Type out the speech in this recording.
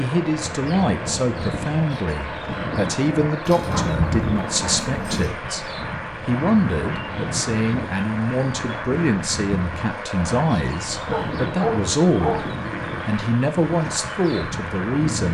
He hid his delight so profoundly that even the doctor did not suspect it. He wondered at seeing an unwanted brilliancy in the captain's eyes, but that was all, and he never once thought of the reason